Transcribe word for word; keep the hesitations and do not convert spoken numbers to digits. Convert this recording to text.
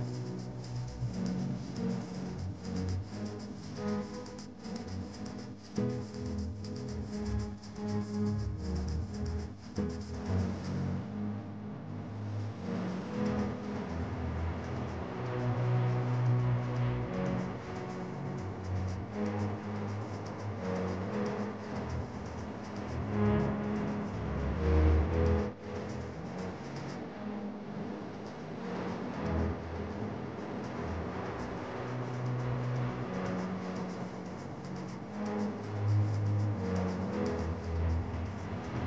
(no speech)